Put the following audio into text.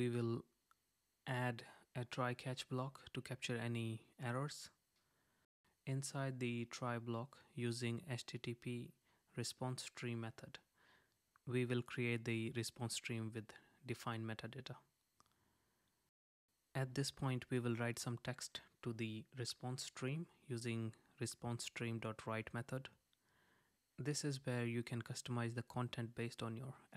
We will add a try catch block to capture any errors. Inside the try block, using HTTP response stream method, we will create the response stream with defined metadata. At this point, we will write some text to the response stream using response stream.write method. This is where you can customize the content based on your